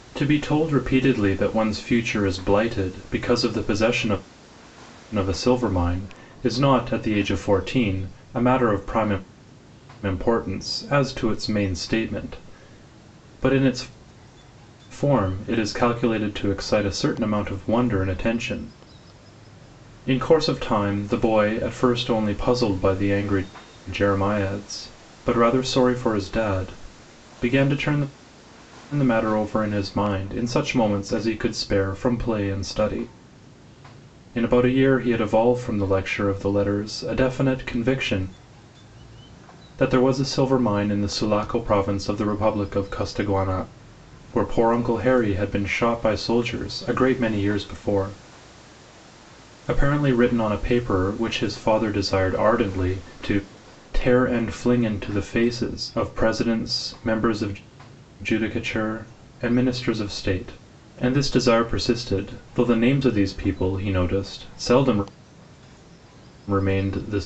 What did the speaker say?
To be told repeatedly that one's future is blighted because of the possession of a silver mine is not, at the age of 14, a matter of prime importance as to its main statement, but in its form it is calculated to excite a certain amount of wonder and attention. In course of time, the boy, at first only puzzled by the angry Jeremiads, but rather sorry for his dad, began to turn the matter over in his mind in such moments as he could spare from play and study. In about a year he had evolved from the lecture of the letters a definite conviction that there was a silver mine in the Sulaco province of the Republic of Costaguana, where poor Uncle Harry had been shot by soldiers a great many years before. Apparently written on a paper which his father desired ardently to tear and fling into the faces of presidents, members of judicature, and ministers of state. And this desire persisted, though the names of these people, he noticed, seldom remained the